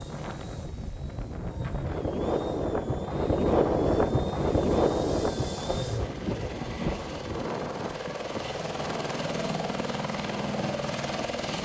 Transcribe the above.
(no speech)